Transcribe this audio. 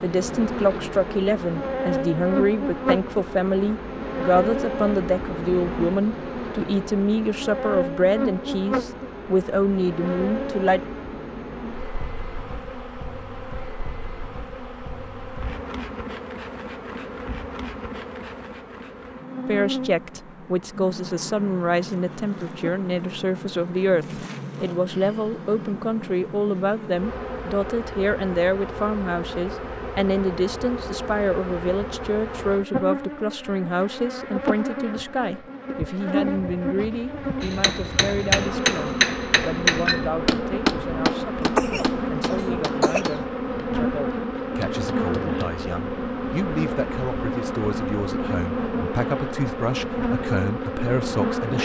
The distant clock struck 11 as the hungry but thankful family gathered upon the deck of the Old Woman to eat a meager supper of bread and cheese with only the moon to light. Paris checked, which causes a sudden rise in the temperature near the surface of the earth. It was level, open country all about them, dotted here and there with farmhouses, and in the distance the spire of a village church rose above the clustering houses and pointed to the sky. If he hadn't been greedy, he might have carried out his plan, but he wanted our potatoes and our supper, and so we got neither, he chuckled. Catches a cold and dies young. You leave that cooperative stores of yours at home and pack up a toothbrush, a comb, a pair of socks and a